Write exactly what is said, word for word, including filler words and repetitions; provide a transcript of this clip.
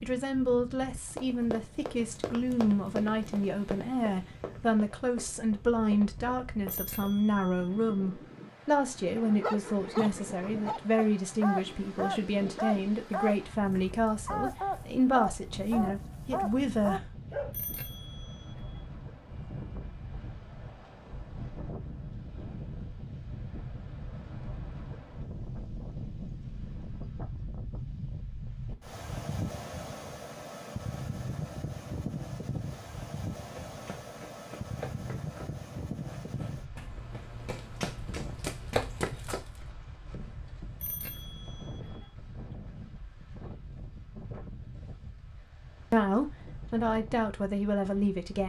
It resembled less even the thickest gloom of a night in the open air than the close and blind darkness of some narrow room. Last year, when it was thought necessary that very distinguished people should be entertained at the great family castle, in Barsetshire, you know, yet whither? Now, and I doubt whether he will ever leave it again.